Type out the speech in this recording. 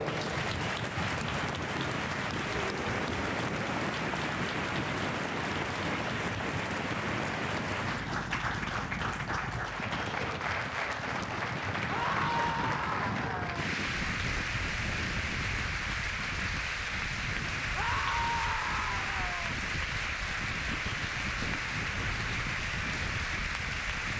(no speech)